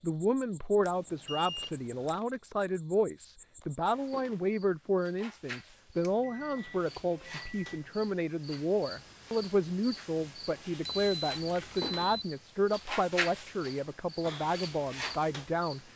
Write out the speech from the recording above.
The woman poured out this rhapsody in a loud, excited voice. The battle line wavered for an instant, then all hands were called to peace and terminated the war. It was neutral, but he declared that unless this madness stirred up by the lechery of a couple of vagabonds died down,